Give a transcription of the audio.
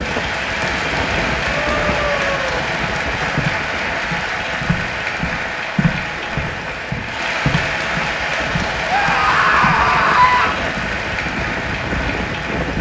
(no speech)